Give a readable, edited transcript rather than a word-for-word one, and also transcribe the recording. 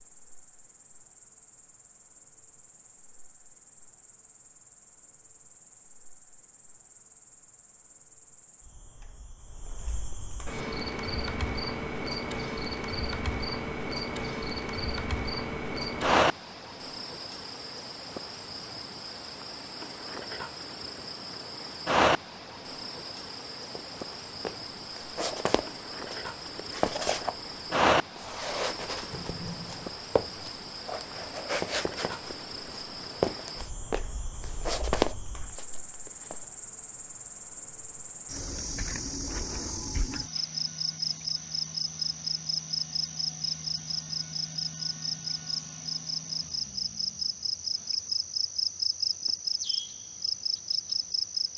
(no speech)